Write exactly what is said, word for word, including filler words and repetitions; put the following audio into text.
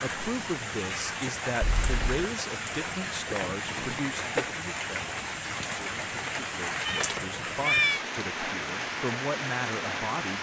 A proof of this is that the rays of different stars produce different effects according to the diverse natures of bodies that appear from what matter a body